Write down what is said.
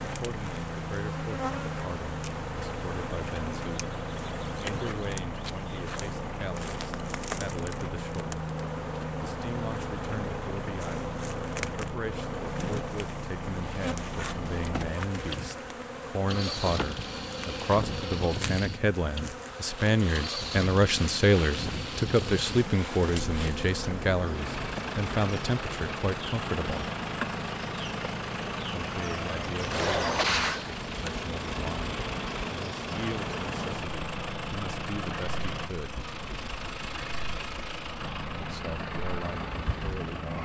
Accordingly, the greater portion of the party, escorted by Bensuda, made their way in one of the adjacent galleries that led to the shore. The steam launch returned to Gourbi Island, and preparations were forthwith taken in hand for conveying man and beast, corn and fodder, across to the volcanic headland. The Spaniards and the Russian sailors took up their sleeping quarters in the adjacent galleries, and found the temperature quite comfortable. Okay, the idea of war is expression of the mind. You must yield to necessity. You must do the best you could. Make yourself warlike and thoroughly warm.